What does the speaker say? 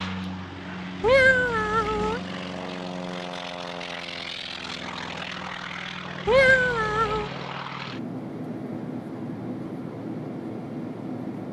(no speech)